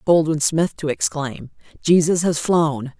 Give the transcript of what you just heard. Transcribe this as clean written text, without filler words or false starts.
Baldwin Smith to exclaim, "Jesus has flown!